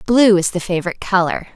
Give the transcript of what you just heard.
Blue is the favorite color.